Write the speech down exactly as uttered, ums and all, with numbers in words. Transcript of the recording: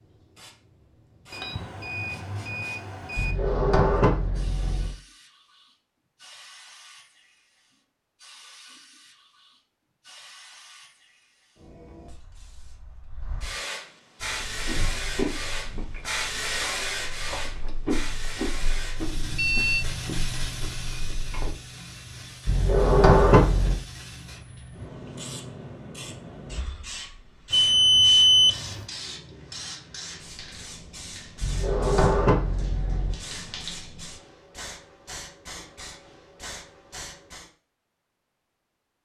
(no speech)